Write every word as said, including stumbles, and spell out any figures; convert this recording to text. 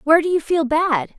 Where do you feel bad?